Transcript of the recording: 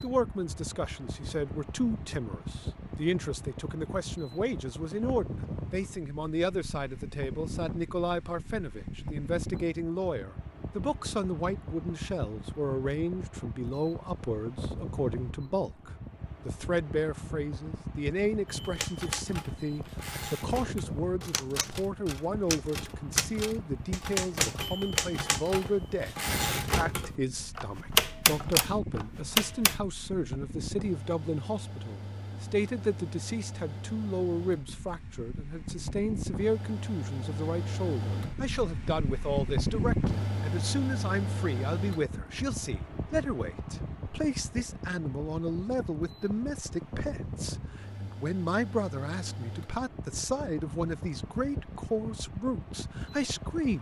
The workmen's discussions, he said, were too timorous. The interest they took in the question of wages was inordinate. Facing him on the other side of the table sat Nikolai Parfenovich, the investigating lawyer. The books on the white wooden shelves were arranged from below upwards according to bulk. The threadbare phrases, the inane expressions of sympathy, the cautious words of a reporter won over to conceal the details of a commonplace vulgar death, packed his stomach. Dr. Halpin, assistant house surgeon of the City of Dublin Hospital, stated that the deceased had 2 lower ribs fractured and had sustained severe contusions of the right shoulder. "I shall have done with all this directly, and as soon as I'm free I'll be with her. She'll see. Let her wait. Place this animal on a level with domestic pets. And when my brother asked me to pat the side of one of these great coarse brutes, I screamed